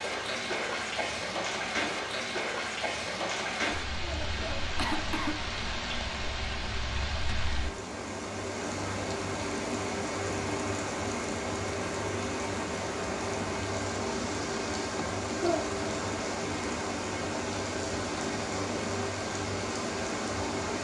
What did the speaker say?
(no speech)